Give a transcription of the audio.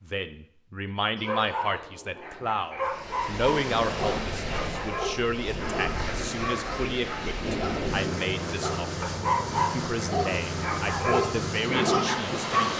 Then, reminding my hearties that Cloud, knowing our helplessness, would surely attack as soon as fully equipped, I made this offer. Emperor's name, I caused the various chiefs to be